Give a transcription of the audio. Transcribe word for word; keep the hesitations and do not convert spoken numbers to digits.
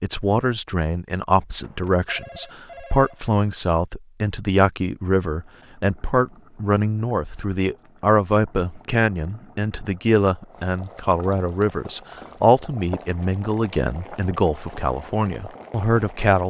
Its waters drain in opposite directions, part flowing south into the Yaqui River and part running north through the Aravaipa Canyon into the Gila and Colorado rivers, all to meet and mingle again in the Gulf of California. A herd of cattle